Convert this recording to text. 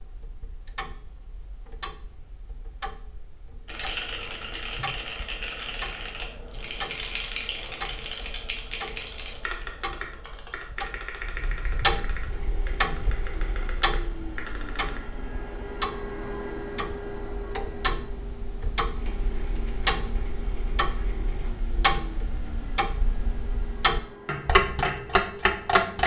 (no speech)